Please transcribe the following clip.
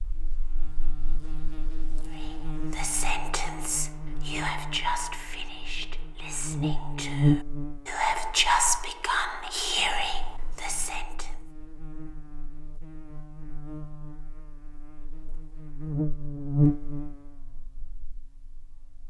The sentence you have just finished listening to. You have just begun hearing the sentence.